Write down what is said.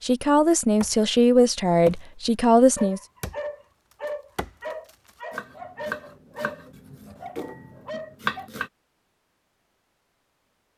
She called the snooze till she was tired. She called the snooze.